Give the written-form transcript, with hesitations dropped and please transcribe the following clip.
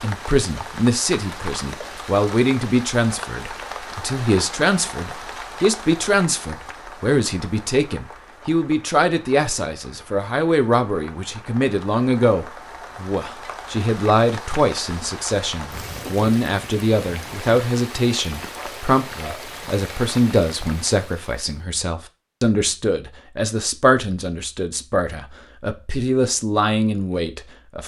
in prison, in the city prison, while waiting to be transferred. Until he is transferred, he is to be transferred. Where is he to be taken? He will be tried at the assizes for a highway robbery which he committed long ago. Well, she had lied twice in succession, one after the other, without hesitation, promptly, as a person does when sacrificing herself. Understood, as the Spartans understood Sparta, a pitiless lying in wait, a